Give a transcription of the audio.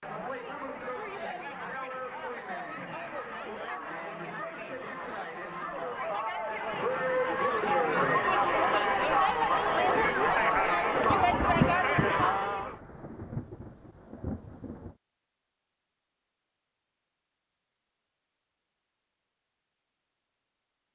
Wait, number 13, Taylor Freeman.